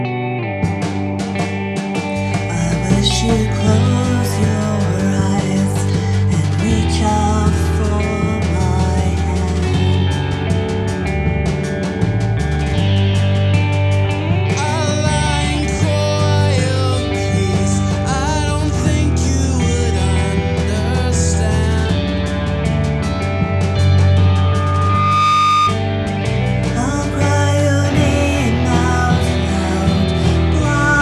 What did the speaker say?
(no speech)